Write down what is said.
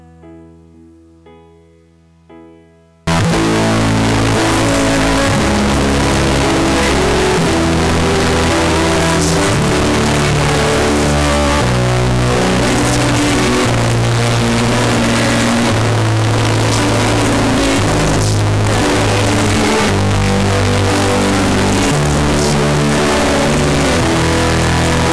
(no speech)